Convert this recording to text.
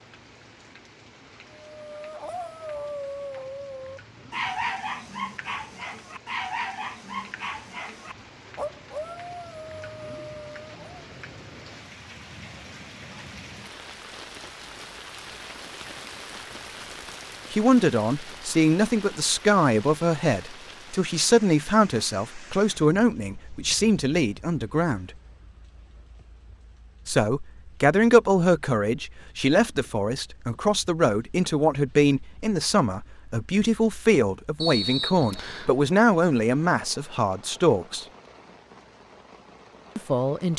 She wandered on, seeing nothing but the sky above her head, till she suddenly found herself close to an opening which seemed to lead underground. So, gathering up all her courage, she left the forest and crossed the road into what had been, in the summer, a beautiful field of waving corn, but was now only a mass of hard stalks. Fall into